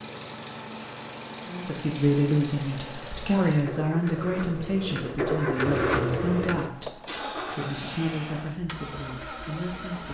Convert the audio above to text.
Music is really losing it. Carriers are under great temptation to pretend they lose things, no doubt, said Mrs. Meadows apprehensively, and then Constance